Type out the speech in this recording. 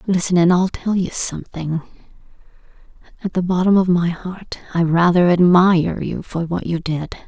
Listen and I'll tell you something. At the bottom of my heart, I rather admire you for what you did.